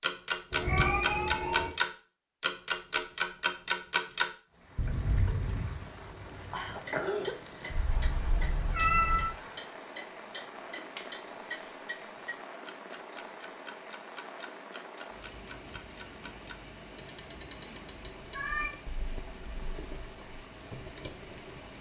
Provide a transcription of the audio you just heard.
(no speech)